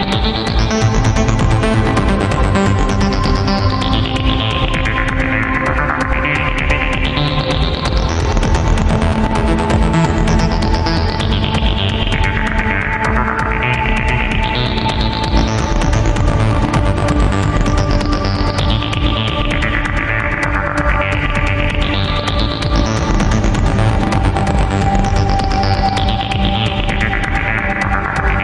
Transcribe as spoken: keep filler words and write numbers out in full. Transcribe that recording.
(no speech)